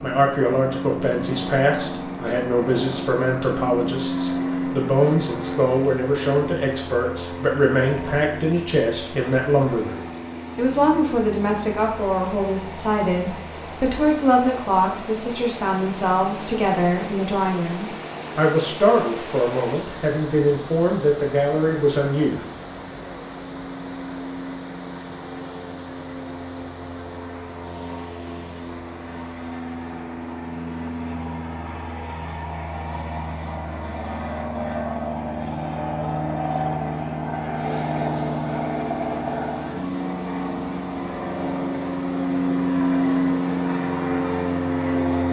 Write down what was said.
My archaeological fancies passed. I had no visits from anthropologists. The bones and skull were never shown to experts, but remained packed in a chest in that lumber room. It was long before the domestic uproar wholly subsided, but towards 11 o'clock the sisters found themselves together in the drawing-room. I was startled for a moment, having been informed that the gallery was unused.